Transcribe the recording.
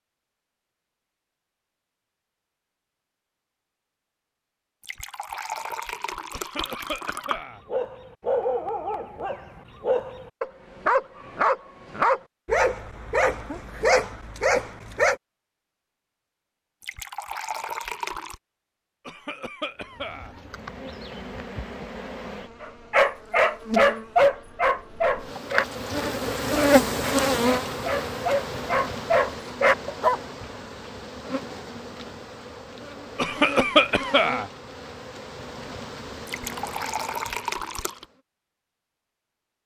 (no speech)